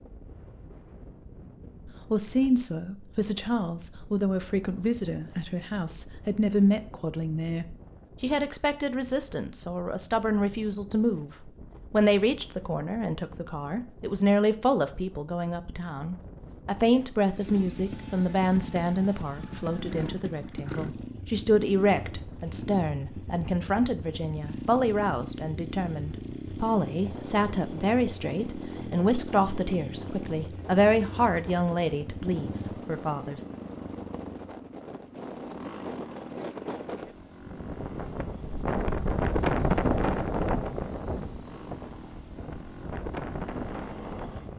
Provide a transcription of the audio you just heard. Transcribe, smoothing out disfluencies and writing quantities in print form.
Or seemed so, for Sir Charles, although a frequent visitor at her house, had never met Quadling there. She had expected resistance or a stubborn refusal to move. When they reached the corner and took the car, it was nearly full of people going up town. A faint breath of music from the bandstand in the park floated into the rectangle. She stood erect and stern and confronted Virginia, fully roused and determined. Polly sat up very straight and whisked off the tears quickly. A very hard young lady to please, her father's.